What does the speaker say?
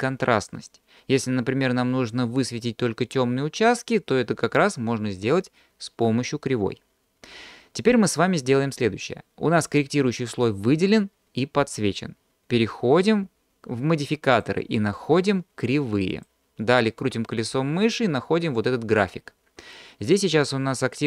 контрастность. Если, например, нам нужно высветить только темные участки, то это как раз можно сделать с помощью кривой. Теперь мы с вами сделаем следующее. У нас корректирующий слой выделен и подсвечен. Переходим в модификаторы и находим кривые. Далее крутим колесом мыши и находим вот этот график. Здесь сейчас у нас активно